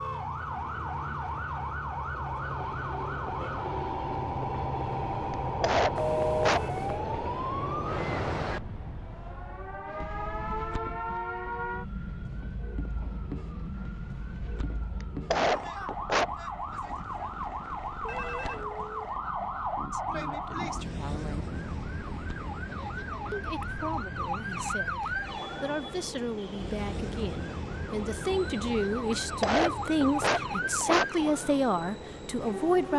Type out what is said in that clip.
It probable, he said, that our visitor will be back again, and the thing to do is to leave things exactly as they are to avoid